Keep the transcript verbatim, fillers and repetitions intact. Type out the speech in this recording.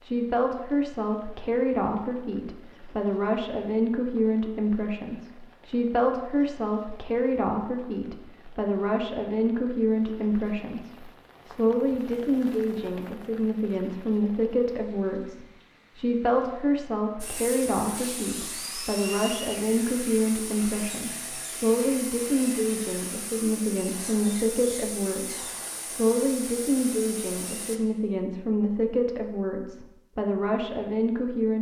She felt herself carried off her feet by the rush of incoherent impressions. She felt herself carried off her feet by the rush of incoherent impressions, slowly disengaging its significance from the thicket of words. She felt herself carried off her feet by the rush of incoherent impressions, slowly disengaging its significance from the thicket of words, slowly disengaging its significance from the thicket of words, by the rush of incoherent